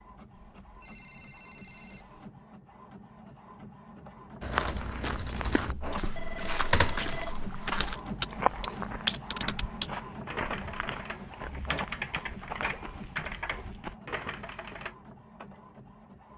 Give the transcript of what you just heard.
(no speech)